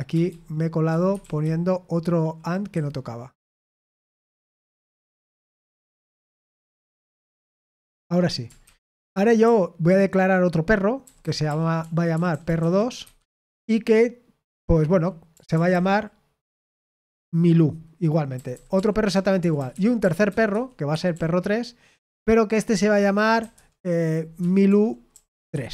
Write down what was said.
Aquí me he colado poniendo otro AND que no tocaba. Ahora sí. Ahora yo voy a declarar otro perro que va a llamar perro2 y que, pues bueno, se va a llamar Milú igualmente. Otro perro exactamente igual. Y un tercer perro que va a ser perro3, pero que este se va a llamar Milú